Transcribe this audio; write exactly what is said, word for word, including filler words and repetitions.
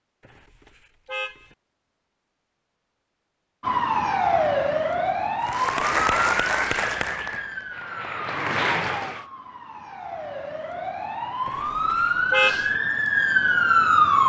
(no speech)